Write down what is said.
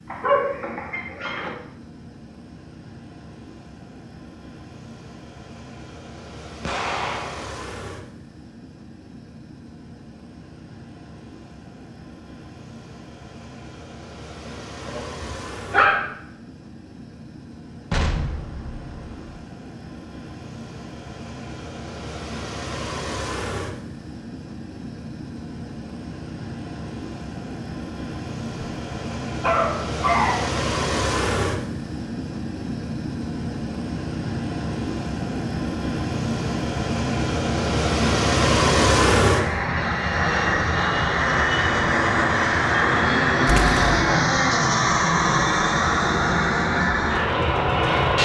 (no speech)